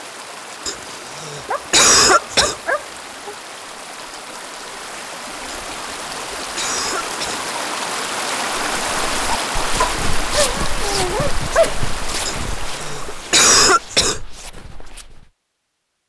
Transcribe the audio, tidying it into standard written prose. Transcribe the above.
(no speech)